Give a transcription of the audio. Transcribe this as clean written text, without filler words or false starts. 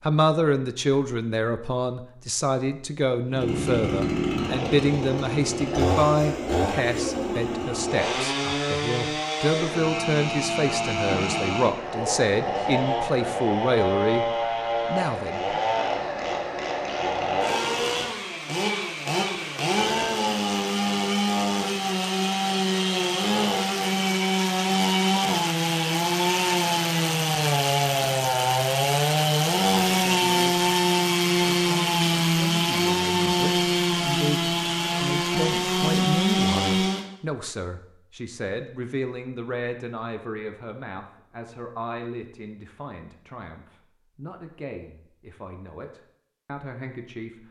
Her mother and the children thereupon decided to go no further, and bidding them a hasty goodbye, Cass bent her steps up the hill. D'Urberville turned his face to her as they rocked and said, in playful raillery, "Now then." "No, sir," she said, revealing the red and ivory of her mouth as her eye lit in defiant triumph. "Not again, if I know it." Out her handkerchief